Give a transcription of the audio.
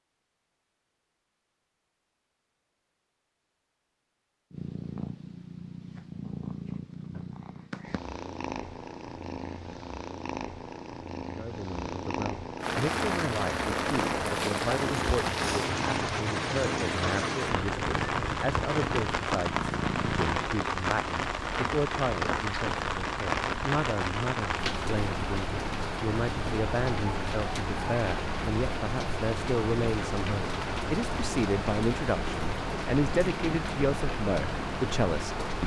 Diving the ground. Mixing my life with food has been vitally important to me in the character of natural and history, as other things besides speaking Latin before trying to do something in French. Mother, exclaimed Winter, your Majesty abandoned herself to despair, and yet perhaps there still remains some hope. It is preceded by an introduction, and is dedicated to Joseph Merck, the cellist.